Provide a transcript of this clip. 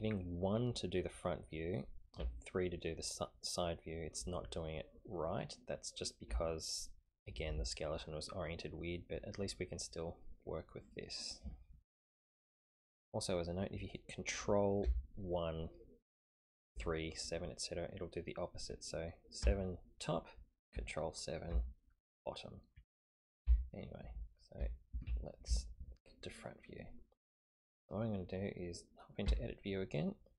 getting 1 to do the front view and 3 to do the side view. It's not doing it right. That's just because, again, the skeleton was oriented weird, but at least we can still work with this. Also, as a note, if you hit Control 1, 3, 7, etc., it'll do the opposite. So 7 top, Control 7 bottom. Anyway, so let's get to front view. What I'm going to do is hop into Edit View again,